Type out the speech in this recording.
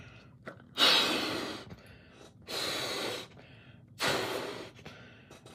(no speech)